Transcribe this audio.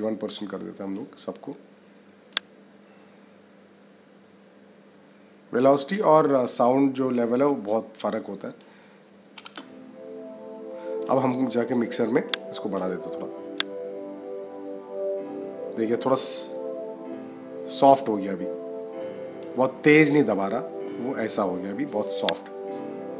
1% कर देते हैं हम लोग सबको। वेलोसिटी और साउंड जो लेवल है वो बहुत फ़र्क होता है। अब हम जाके मिक्सर में इसको बढ़ा देते थोड़ा, देखिए थोड़ा सॉफ्ट हो गया, अभी बहुत तेज़ नहीं दबा रहा, वो ऐसा हो गया, अभी बहुत सॉफ्ट।